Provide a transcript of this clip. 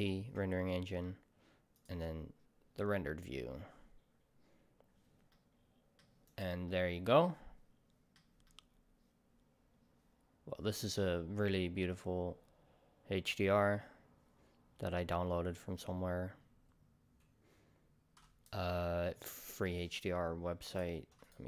the rendering engine, and then the rendered view. And there you go. Well, this is a really beautiful HDR that I downloaded from somewhere. Free HDR website.